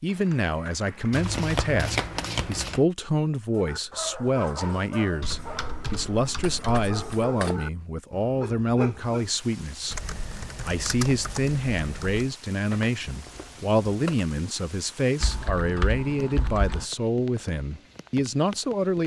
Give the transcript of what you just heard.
Even now, as I commence my task, his full-toned voice swells in my ears. His lustrous eyes dwell on me with all their melancholy sweetness. I see his thin hand raised in animation, while the lineaments of his face are irradiated by the soul within. He is not so utterly